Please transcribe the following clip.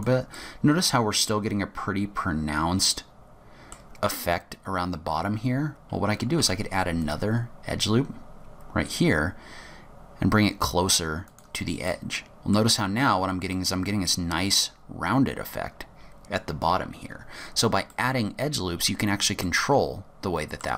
But notice how we're still getting a pretty pronounced effect around the bottom here. Well, what I could do is I could add another edge loop right here and bring it closer to the edge. Well, notice how now what I'm getting is I'm getting this nice rounded effect at the bottom here. So by adding edge loops, you can actually control the way that